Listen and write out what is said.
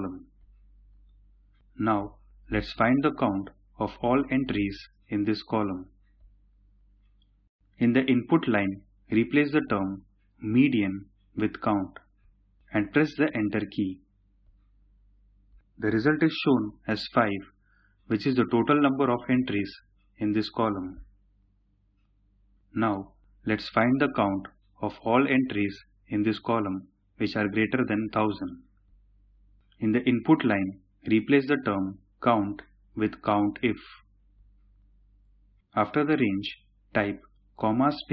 column. Now let's find the count of all entries in this column. In the input line, replace the term median with count and press the enter key. The result is shown as 5, which is the total number of entries in this column. Now let's find the count of all entries in this column which are greater than 1000. In the input line, replace the term count with COUNTIF. After the range, type comma